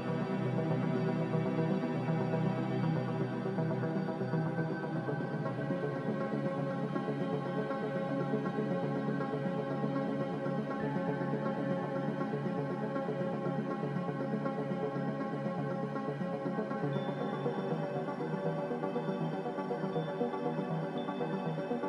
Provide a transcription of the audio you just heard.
(no speech)